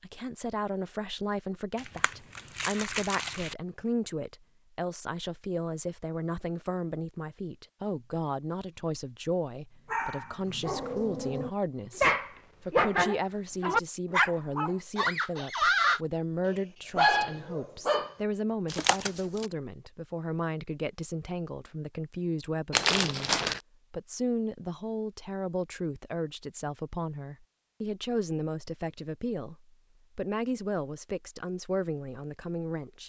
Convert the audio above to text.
I can't set out on a fresh life and forget that. I must go back to it and cling to it, else I shall feel as if there were nothing firm beneath my feet. Oh God, not a choice of joy, but of conscious cruelty and hardness. For could she ever cease to see before her Lucy and Philip, with their murdered trust and hopes? There was a moment of utter bewilderment before her mind could get disentangled from the confused web of dreams. But soon the whole terrible truth urged itself upon her. He had chosen the most effective appeal. But Maggie's will was fixed unswervingly on the coming wrench,